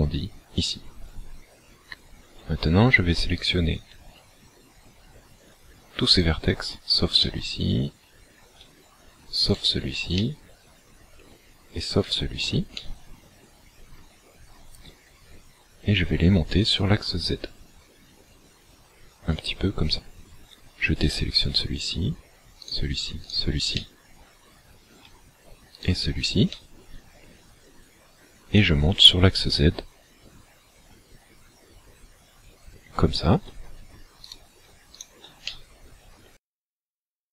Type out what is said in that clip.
arrondi ici. Maintenant, je vais sélectionner tous ces vertex, sauf celui-ci, et sauf celui-ci, et je vais les monter sur l'axe Z. Un petit peu comme ça. Je désélectionne celui-ci, celui-ci, et celui-ci, et je monte sur l'axe Z, comme ça.